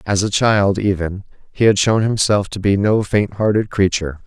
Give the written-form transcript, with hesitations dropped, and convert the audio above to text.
As a child even, he had shown himself to be no faint-hearted creature.